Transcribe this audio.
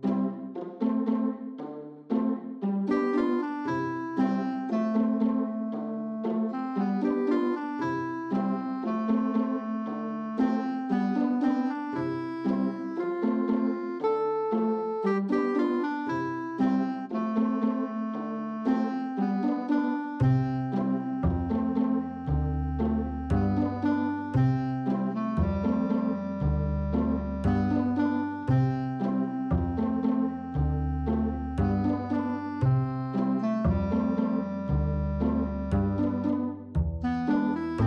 (no speech)